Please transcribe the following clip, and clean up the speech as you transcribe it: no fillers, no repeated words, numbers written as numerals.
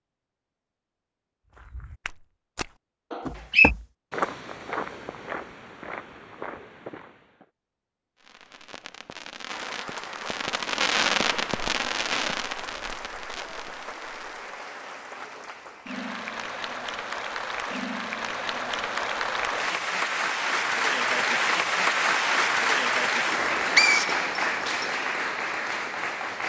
(no speech)